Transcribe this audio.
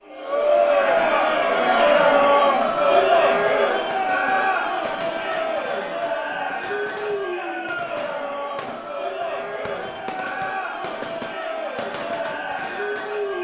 (no speech)